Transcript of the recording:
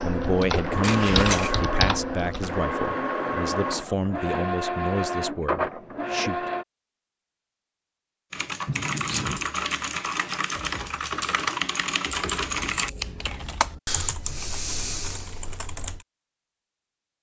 When the boy had come near enough, he passed back his rifle, and his lips formed the almost noiseless word, "Shoot."